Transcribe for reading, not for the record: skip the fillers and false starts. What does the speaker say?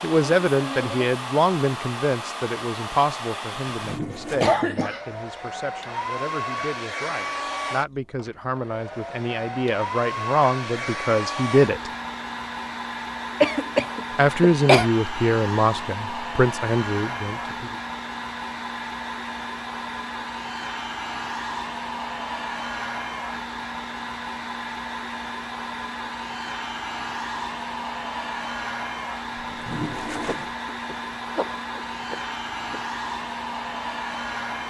It was evident that he had long been convinced that it was impossible for him to make a mistake, and that, in his perception, whatever he did was right, not because it harmonized with any idea of right and wrong, but because he did it. After his interview with Pierre in Moscow, Prince Andrew went to Peter.